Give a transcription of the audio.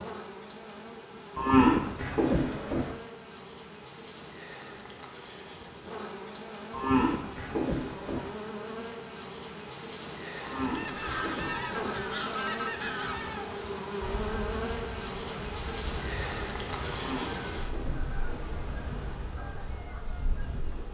Mm, mm, mm.